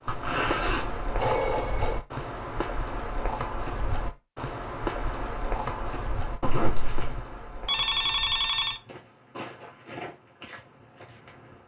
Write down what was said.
(no speech)